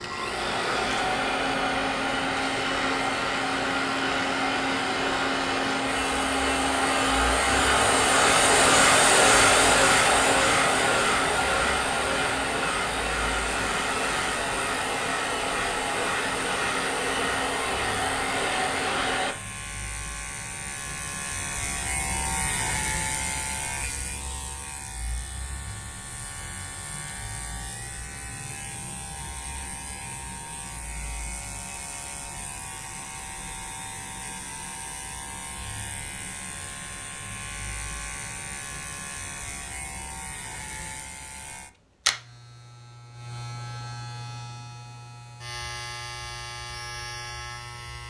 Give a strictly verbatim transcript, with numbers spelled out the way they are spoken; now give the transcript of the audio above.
(no speech)